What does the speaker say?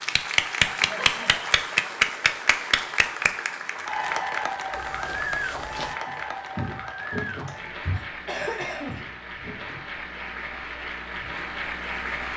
(no speech)